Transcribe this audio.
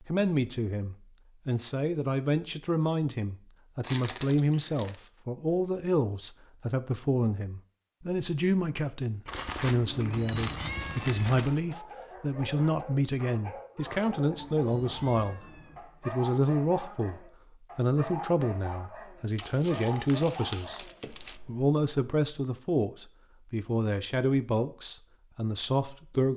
commend me to him, and say that I venture to remind him that he must blame himself for all the ills that have befallen him." "Then it's adieu, my captain," generously he added. "It is my belief that we shall not meet again." His countenance no longer smiled. It was a little wrathful and a little troubled now, as he turned again to his officers, who were almost abreast of the fort before their shadowy bulks and the soft gurgle